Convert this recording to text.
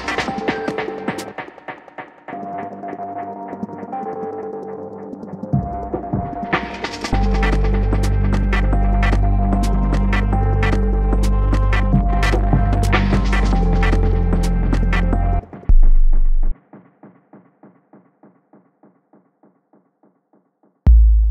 (no speech)